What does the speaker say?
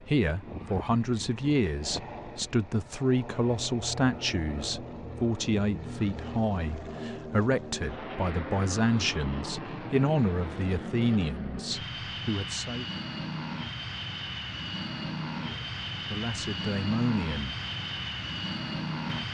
Here, for hundreds of years, stood the 3 colossal statues, 48 feet high, erected by the Byzantians in honor of the Athenians, who had saved the Lacedaemonian